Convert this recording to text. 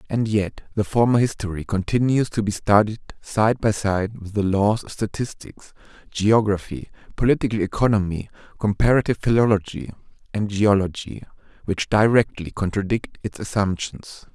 And yet, the former history continues to be studied side by side with the laws of statistics, geography, political economy, comparative philology, and geology, which directly contradict its assumptions.